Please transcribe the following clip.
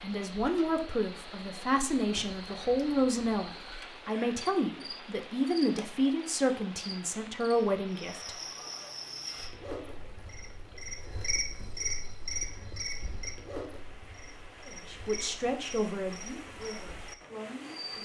And as one more proof of the fascination of the whole Rosanella, I may tell you that even the defeated Serpentine sent her a wedding gift. Which stretched over a deep river flowing